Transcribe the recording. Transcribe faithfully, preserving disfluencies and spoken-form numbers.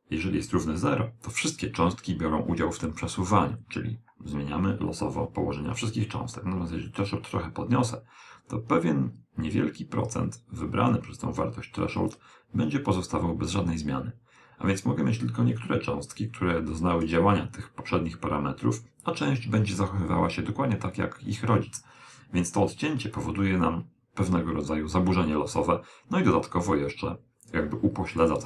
Jeżeli jest równy zero, to wszystkie cząstki biorą udział w tym przesuwaniu, czyli zmieniamy losowo położenia wszystkich cząstek. Natomiast jeżeli threshold trochę podniosę, to pewien niewielki procent wybrany przez tą wartość threshold będzie pozostawał bez żadnej zmiany. A więc mogę mieć tylko niektóre cząstki, które doznały działania tych poprzednich parametrów, a część będzie zachowywała się dokładnie tak jak ich rodzic. Więc to odcięcie powoduje nam pewnego rodzaju zaburzenie losowe, no i dodatkowo jeszcze jakby upośledza